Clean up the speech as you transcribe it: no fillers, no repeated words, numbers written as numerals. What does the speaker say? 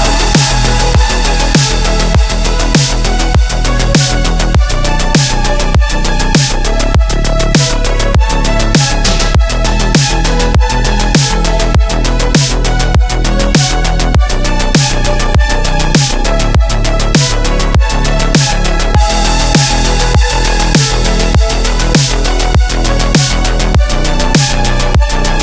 (no speech)